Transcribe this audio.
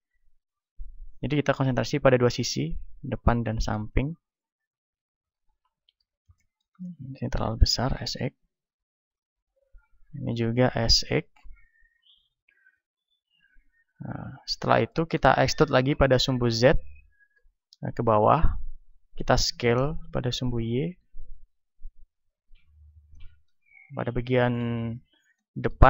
Jadi kita konsentrasi pada dua sisi, depan dan samping. Ini terlalu besar, SX. Ini juga SX. Nah, setelah itu kita extrude lagi pada sumbu Z ke bawah. Kita scale pada sumbu Y. Pada bagian depan